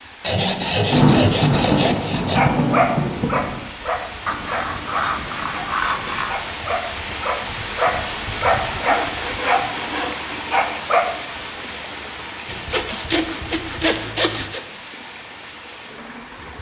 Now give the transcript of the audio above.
(no speech)